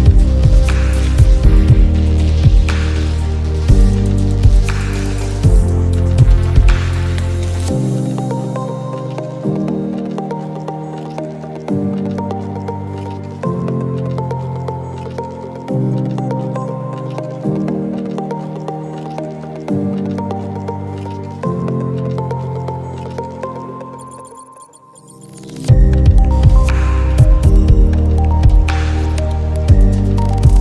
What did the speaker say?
(no speech)